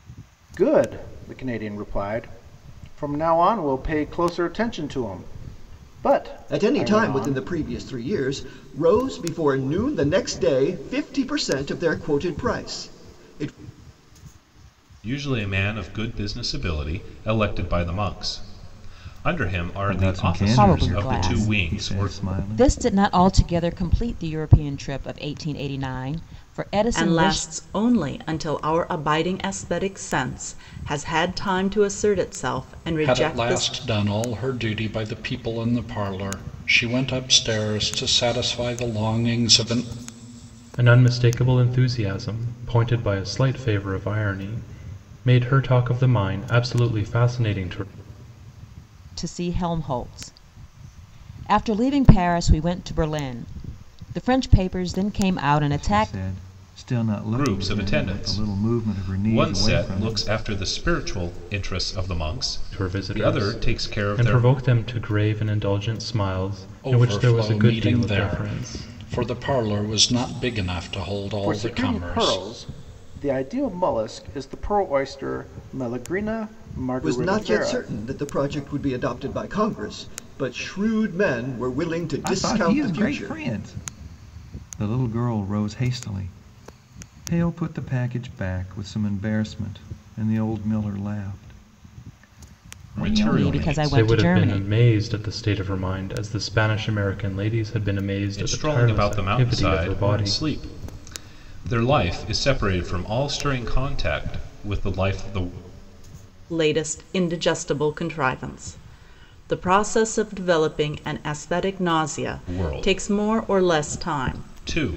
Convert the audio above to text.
"Good," the Canadian replied. "From now on we'll pay closer attention to him. But at any time within the previous 3 years, rose before noon the next day 50% of their quoted price. Usually a man of good business ability, elected by the monks. Under him are the officers of the two wings. This did not altogether complete the European trip of 1889, for Edison and lasts only until our abiding aesthetic sense has had time to assert itself and reject this. Had at last done all her duty by the people in the parlor, she went upstairs to satisfy the longings of an unmistakable enthusiasm, pointed by a slight favor of irony, made her talk of the mine absolutely fascinating to see Helmholtz. After leaving Paris, we went to Berlin. The French papers then came out and attacked still not groups of attendants. One set looks after the spiritual interests of the monks, the other takes care of and provoked them to grave and indulgent smiles, in which there was a good deal of deference. For the parlor was not big enough to hold all the comers. Pearls, the ideal mollusk is the pearl oyster Meleagrina margaritifera. It was not yet certain that the project would be adopted by Congress, but shrewd men were willing to discount the future. Great friends. The little girl rose hastily. Hale put the package back with some embarrassment, and the old miller laughed. Because I went to Germany. They would have been amazed at the state of her mind, as the Spanish-American ladies had been amazed at the tireless activity of her body. Sleep. Their life is separated from all stirring contact with the life of the latest indigestible contrivance. The process of developing an aesthetic nausea takes more or less time. 2.